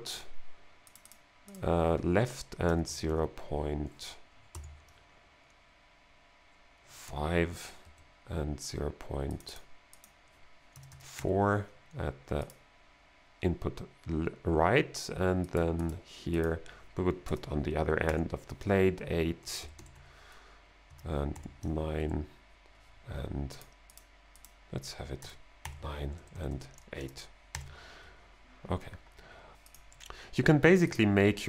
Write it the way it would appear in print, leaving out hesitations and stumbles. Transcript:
left and 0.5 and 0.4 at the input right, and then here we would put on the other end of the plate 8 and 9, and let's have it 9 and 8. Okay. You can basically make